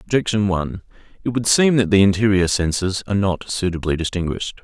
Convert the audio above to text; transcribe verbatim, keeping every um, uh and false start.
Objection one. It would seem that the interior senses are not suitably distinguished.